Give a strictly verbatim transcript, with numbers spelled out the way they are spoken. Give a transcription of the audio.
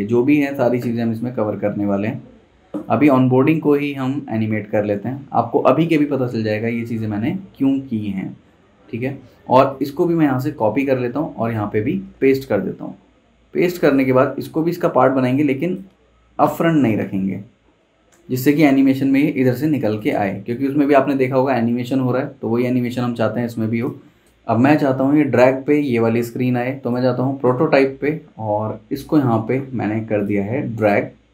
जो भी है सारी चीज़ें हम इसमें कवर करने वाले हैं। अभी ऑनबोर्डिंग को ही हम एनिमेट कर लेते हैं, आपको अभी के भी पता चल जाएगा ये चीज़ें मैंने क्यों की हैं, ठीक है। और इसको भी मैं यहाँ से कॉपी कर लेता हूँ और यहाँ पे भी पेस्ट कर देता हूँ। पेस्ट करने के बाद इसको भी इसका पार्ट बनाएंगे, लेकिन अप फ्रंट नहीं रखेंगे, जिससे कि एनिमेशन में इधर से निकल के आए, क्योंकि उसमें भी आपने देखा होगा एनिमेशन हो रहा है, तो वही एनिमेशन हम चाहते हैं इसमें भी हो। अब मैं चाहता हूँ ये ड्रैग पे ये वाली स्क्रीन आए, तो मैं जाता हूँ प्रोटोटाइप पे और इसको यहाँ पे मैंने कर दिया है ड्रैग